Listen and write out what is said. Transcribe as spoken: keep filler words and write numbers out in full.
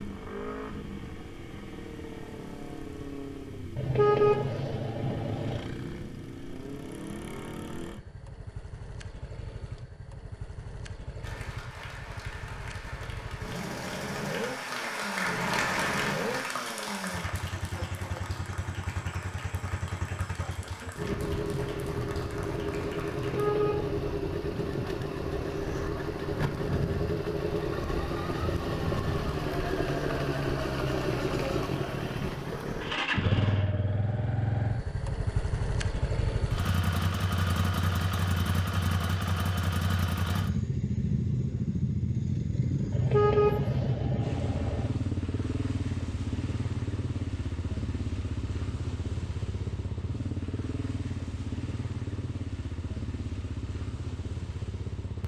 (no speech)